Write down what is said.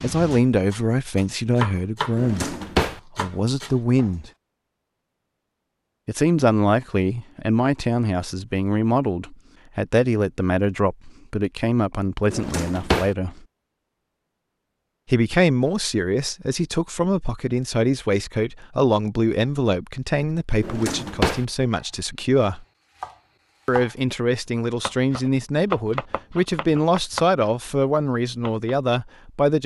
As I leaned over, I fancied I heard a groan. Or was it the wind? It seems unlikely, and my townhouse is being remodelled. At that he let the matter drop, but it came up unpleasantly enough later. He became more serious as he took from a pocket inside his waistcoat a long blue envelope containing the paper which had cost him so much to secure. Of interesting little streams in this neighbourhood, which have been lost sight of for one reason or the other by the